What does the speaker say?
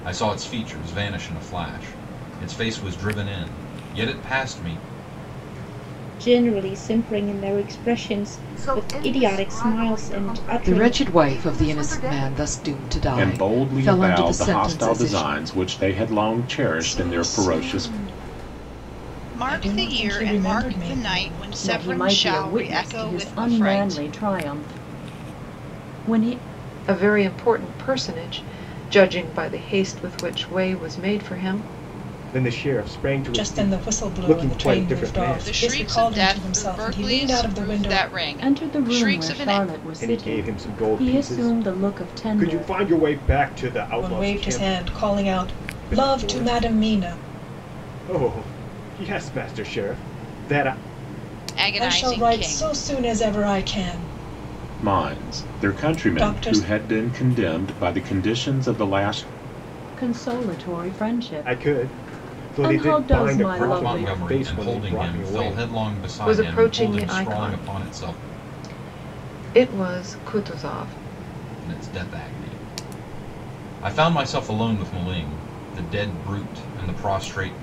I saw its features vanish in a flash. Its face was driven in, yet it passed me. Generally simpering in their expressions, with idiotic smiles and utterance. The wretched wife of the innocent man thus doomed to die and boldly avowed the hostile designs which they had long cherished in their ferocious... Mark the year and mark the night when Severin shall re-echo with unmanly triumph. When he... A very important personage, judging by the haste with which way was made for him. Then the sheriff sprang to his feet, then the whistle blew and the train moved off. The shrieks of death, Berkeley's through that ring. Entered the room where Charlotte was sitting. And he gave him some gold pieces. He assumed the look of tender. Could you find your way back to the outlaw's camp? One waved his hand, calling out, "Love to Madam Mina." Oh, yes, Master Sheriff. That agonizing I shall write king. So soon as ever I can. Minds, their countrymen who had been condemned by the conditions of the last... Consolatory friendship. I could. So and how does my lovely face holding him fell headlong beside was approaching the icon upon itself. It was Kutuzov. In its death agony. I found myself alone with Maling, the dead brute and the prostrate